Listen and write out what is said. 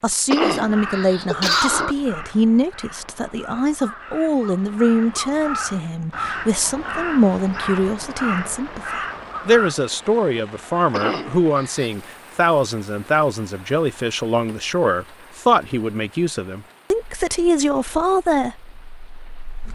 As soon as Anna Mikhaïlovna had disappeared, he noticed that the eyes of all in the room turned to him with something more than curiosity and sympathy. There is a story of a farmer who, on seeing thousands and thousands of jellyfish along the shore, thought he would make use of them. Think that he is your father.